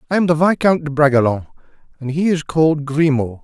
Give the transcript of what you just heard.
I am the Viscount de Bragelonne, and he is called Grimaud.